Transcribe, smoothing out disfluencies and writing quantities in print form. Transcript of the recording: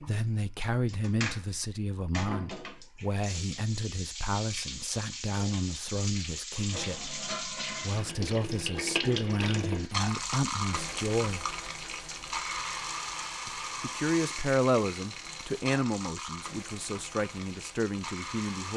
Then they carried him into the city of Oman, where he entered his palace and sat down on the throne of his kingship, whilst his officers stood around him in the utmost joy. The curious parallelism to animal motions which was so striking and disturbing to the human beholder